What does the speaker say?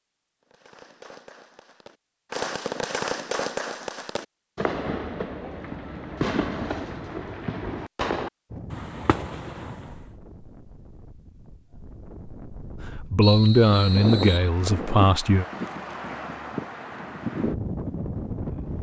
blown down in the gales of past years.